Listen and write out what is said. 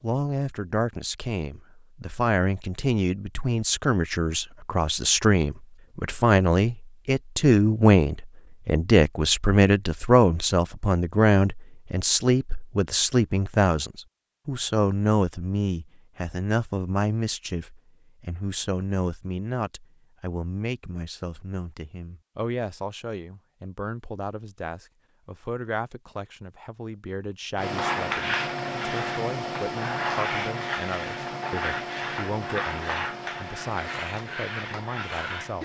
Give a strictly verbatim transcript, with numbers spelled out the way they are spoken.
Long after darkness came, the firing continued between skirmishers across the stream, but finally it, too, waned, and Dick was permitted to throw himself upon the ground and sleep with the sleeping thousands. "Whoso knoweth me hath enough of my mischief, and whoso knoweth me not, I will make myself known to him." "Oh yes, I'll show you." And Byrne pulled out of his desk a photographic collection of heavily bearded, shaggy celebrities, Tolstoy, Whitman, Carpenter, and others. He won't get anywhere. And besides, I haven't quite made up my mind about it myself.